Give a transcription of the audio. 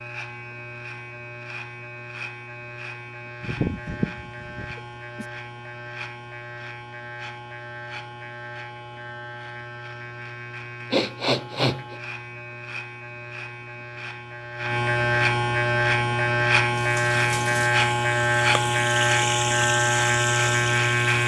(no speech)